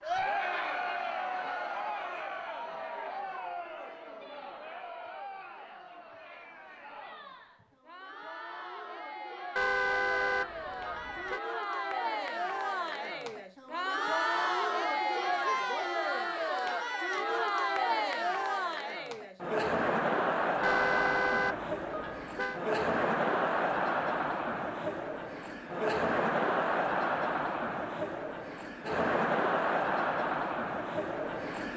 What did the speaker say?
(no speech)